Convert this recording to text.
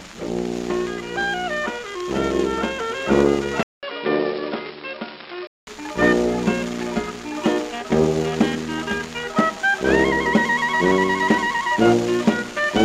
(no speech)